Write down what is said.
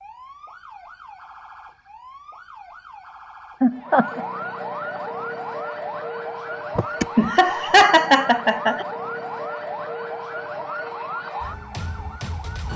(no speech)